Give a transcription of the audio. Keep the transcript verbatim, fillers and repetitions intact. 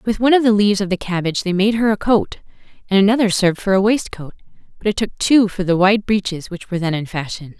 With one of the leaves of the cabbage they made her a coat, and another served for a waistcoat, but it took two for the wide breeches which were then in fashion.